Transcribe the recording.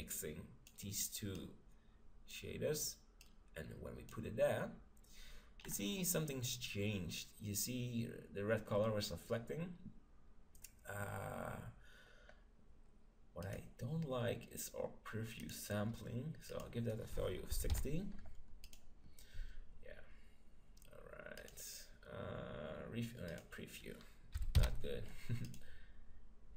thing, these two shaders, and when we put it there, you see something's changed. You see the red color was reflecting. What I don't like is our preview sampling, so I'll give that a value of 60. Yeah, all right. Preview, not good.